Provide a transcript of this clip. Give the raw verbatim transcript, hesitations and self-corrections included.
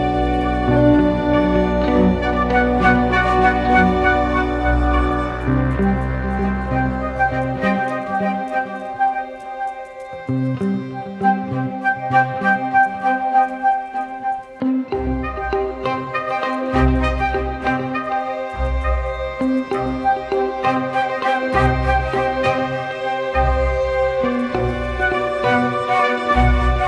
(no speech)